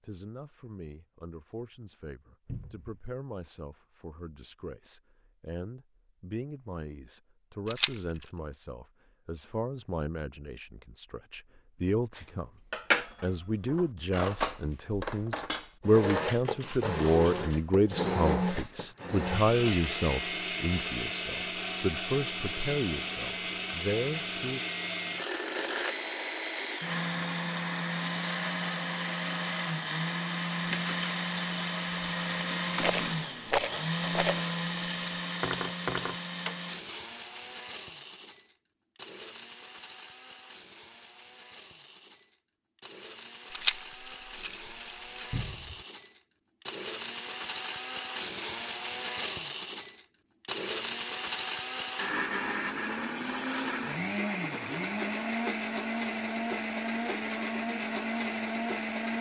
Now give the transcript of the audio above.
'Tis enough for me, under fortune's favour, to prepare myself for her disgrace, and, being at my ease, to represent to myself, as far as my imagination can stretch, the ill to come, as we do at jousts and tiltings, where we counterfeit war in the greatest polities. Retire yourself into yourself, but first prepare yourself there to...